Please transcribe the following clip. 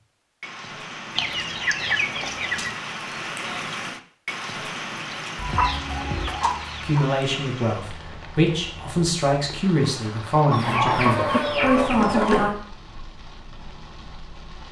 Accumulation of wealth, which often strikes curiously the following age of window.